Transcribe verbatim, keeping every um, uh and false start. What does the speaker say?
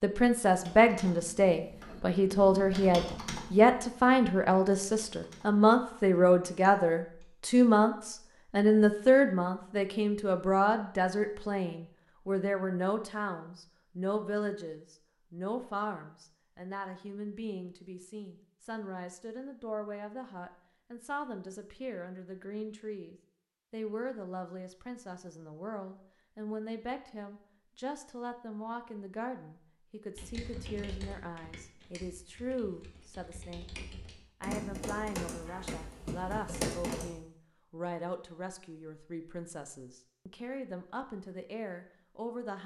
The princess begged him to stay, but he told her he had yet to find her eldest sister. A month they rode together, two months, and in the third month they came to a broad desert plain where there were no towns, no villages, no farms, and not a human being to be seen. Sunrise stood in the doorway of the hut and saw them disappear under the green trees. They were the loveliest princesses in the world, and when they begged him just to let them walk in the garden, he could see the tears in their eyes. "It is true," said the snake. "I have been flying over Russia. Let us, O king, ride out to rescue your three princesses," and carried them up into the air over the